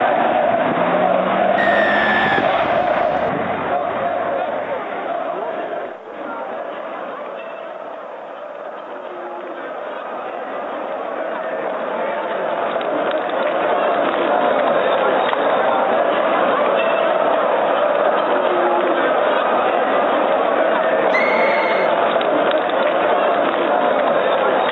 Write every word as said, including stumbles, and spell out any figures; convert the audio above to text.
(no speech)